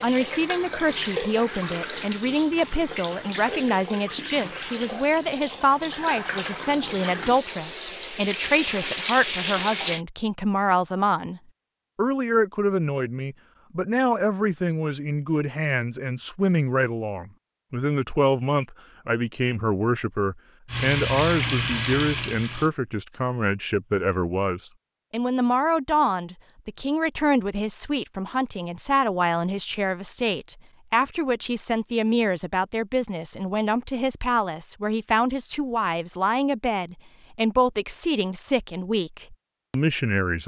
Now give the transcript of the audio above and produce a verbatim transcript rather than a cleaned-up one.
On receiving the kerchief, he opened it, and reading the epistle and recognizing its gist, he was aware that his father's wife was essentially an adulteress and a traitress at heart to her husband, King Kamar al-Zaman. Earlier it could have annoyed me, but now everything was in good hands and swimming right along. Within the twelve month, I became her worshipper, and ours was the dearest and perfectest comradeship that ever was. And when the morrow dawned, the king returned with his suite from hunting and sat a while in his chair of estate, after which he sent the emirs about their business and went up to his palace, where he found his two wives lying abed, and both exceeding sick and weak. Missionaries